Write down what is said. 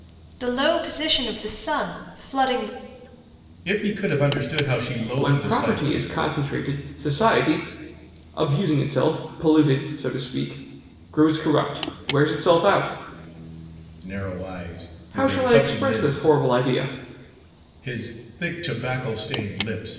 The low position of the sun, flooding... If he could have understood how she loathed when property is concentrated, society, abusing itself, polluted, so to speak, grows corrupt, wears itself out. Narrow eyes. How shall I express this horrible idea? His thick tobacco-stained lips